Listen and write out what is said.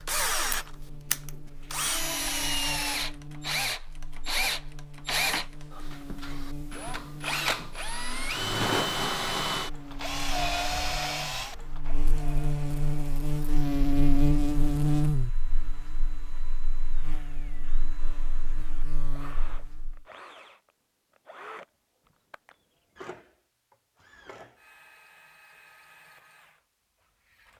(no speech)